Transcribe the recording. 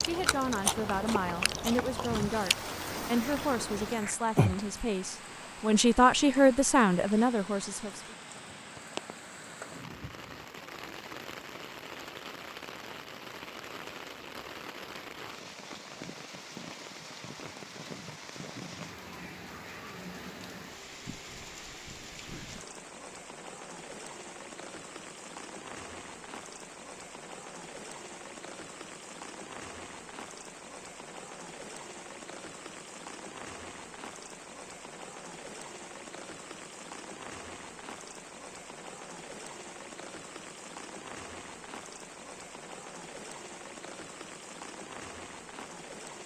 She had gone on for about a mile, and it was growing dark, and her horse was again slackening his pace, when she thought she heard the sound of another horse's hoofs.